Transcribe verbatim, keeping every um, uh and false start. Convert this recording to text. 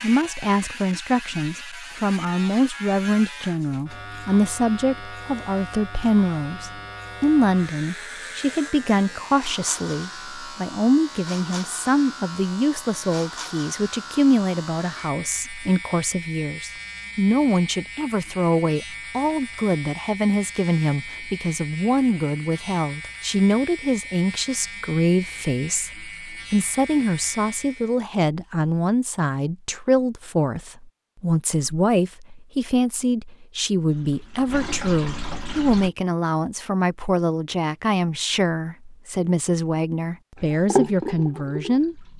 I must ask for instructions from our most reverend general on the subject of Arthur Penrose. In London, she had begun cautiously by only giving him some of the useless old keys which accumulate about a house in course of years. No one should ever throw away all good that heaven has given him because of one good withheld. She noted his anxious, grave face, and setting her saucy little head on one side, trilled forth. Once his wife, he fancied she would be ever true. "You will make an allowance for my poor little Jack, I am sure," said Missus Wagner. "Bears of your conversion?"